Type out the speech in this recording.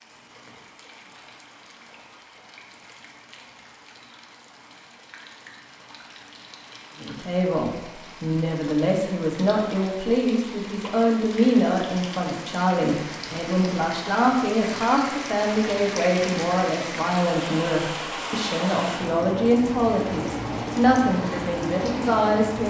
Avon. Nevertheless, he was not ill-pleased with his own demeanour in front of Charlie. Edwin blushed, laughing, as half the family gave way to more or less violent mirth of theology and politics. Nothing could have been better devised to